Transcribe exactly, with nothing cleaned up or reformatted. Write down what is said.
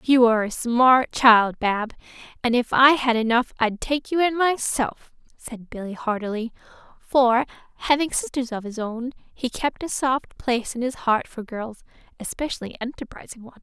You are a smart child, Bab, and if I had enough I'd take you in myself," said Billy heartily, for, having sisters of his own, he kept a soft place in his heart for girls, especially enterprising ones.